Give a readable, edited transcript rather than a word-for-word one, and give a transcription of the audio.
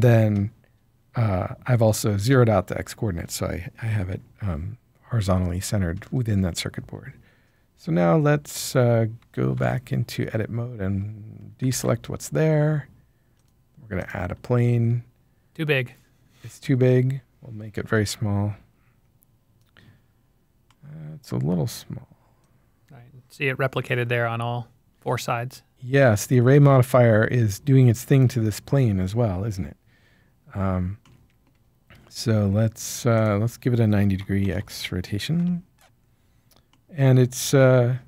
Then I've also zeroed out the X coordinates, so I have it horizontally centered within that circuit board. So now let's go back into edit mode and deselect what's there. We're going to add a plane. Too big. It's too big. We'll make it very small. It's a little small. Right. See it replicated there on all 4 sides. Yes, the array modifier is doing its thing to this plane as well, isn't it? So let's give it a 90-degree X rotation, and it's